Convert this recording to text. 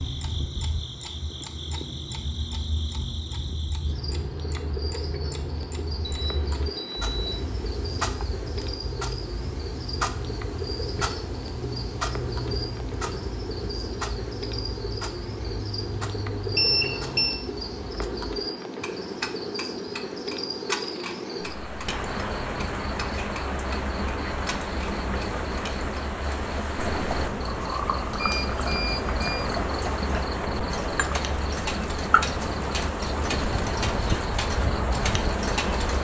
(no speech)